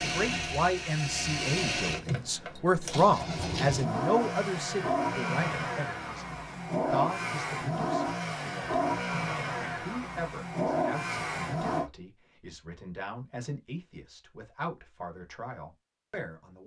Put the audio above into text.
Great YMCA buildings were thronged as in no other city the writer ever visited. God is the producer. Whoever has the mentality is written down as an atheist without farther trial. Where on the